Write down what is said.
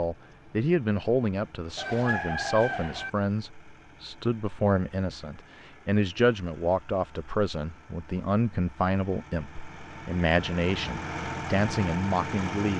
that he had been holding up to the scorn of himself and his friends stood before him innocent, and his judgment walked off to prison with the unconfinable imp, imagination, dancing in mocking glee